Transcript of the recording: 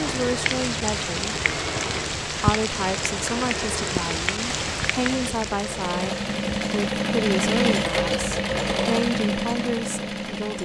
Really strange legend. Otter types of some artistic value, hanging side by side with pretty Azorian glass, framed in ponderous gilding.